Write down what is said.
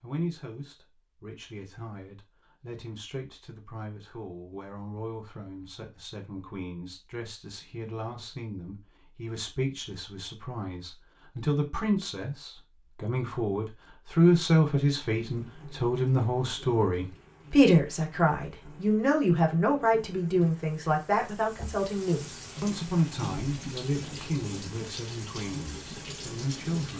and when his host, richly attired, led him straight to the private hall where on royal thrones sat the 7 queens, dressed as he had last seen them, he was speechless with surprise, until the princess, coming forward, threw herself at his feet and told him the whole story. "Peters," I cried, "you know you have no right to be doing things like that without consulting me." Once upon a time there lived a king with 7 queens and no children.